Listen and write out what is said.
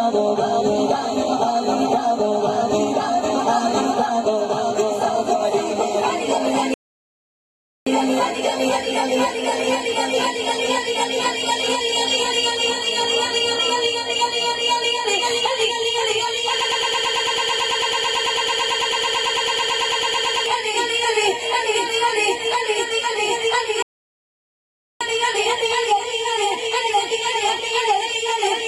(no speech)